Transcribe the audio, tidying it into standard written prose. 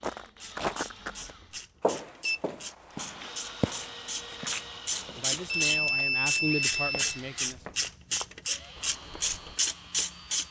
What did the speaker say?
By this mail, I am asking the department to make the necessary.